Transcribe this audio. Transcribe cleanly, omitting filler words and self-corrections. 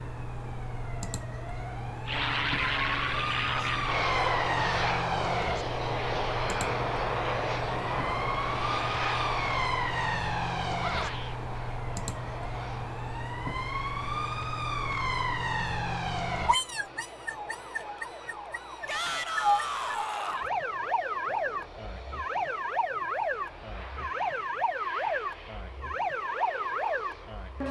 (no speech)